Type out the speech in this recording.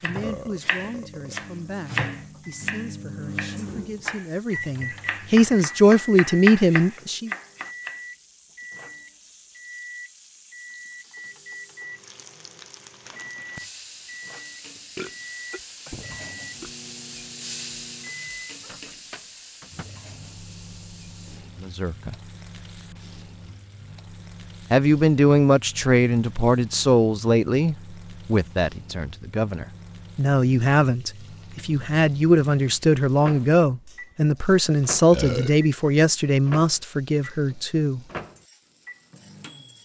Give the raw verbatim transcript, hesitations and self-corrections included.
The man who has wronged her has come back. He sends for her and she forgives him everything and hastens joyfully to meet him, and she... Mazurka. Have you been doing much trade in departed souls lately? With that, he turned to the governor. No, you haven't. If you had, you would have understood her long ago. And the person insulted the day before yesterday must forgive her too.